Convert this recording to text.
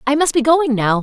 I must be going now.